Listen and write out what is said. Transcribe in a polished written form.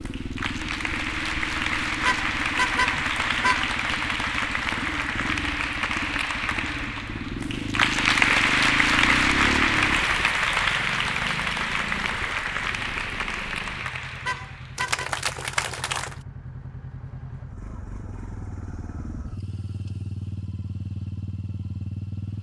(no speech)